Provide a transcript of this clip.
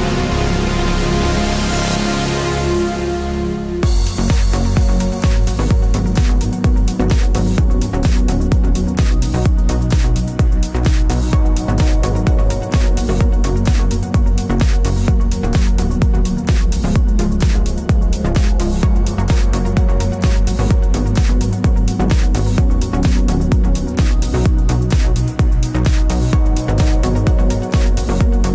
(no speech)